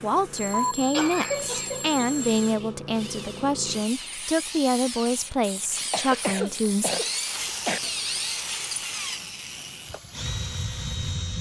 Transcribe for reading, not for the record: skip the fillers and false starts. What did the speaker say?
Walter came next, and being able to answer the question, took the other boy's place, chuckling to himself.